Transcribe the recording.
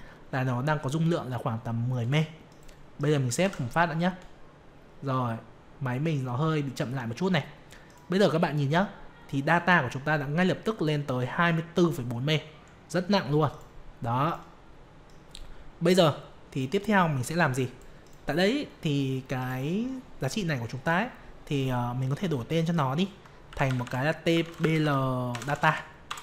là nó đang có dung lượng là khoảng tầm 10 MB. Bây giờ mình xếp một phát đã nhé. Rồi, máy mình nó hơi bị chậm lại một chút này. Bây giờ các bạn nhìn nhá, thì data của chúng ta đã ngay lập tức lên tới 24,4 MB. Rất nặng luôn. Đó. Bây giờ thì tiếp theo mình sẽ làm gì? Tại đấy thì cái giá trị này của chúng ta ấy, thì mình có thể đổi tên cho nó đi thành một cái là TBL data.